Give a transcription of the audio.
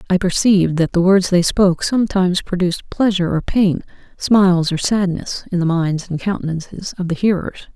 I perceived that the words they spoke sometimes produced pleasure or pain, smiles or sadness in the minds and countenances of the hearers.